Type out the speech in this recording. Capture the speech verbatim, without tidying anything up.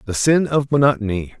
The sin of monotony.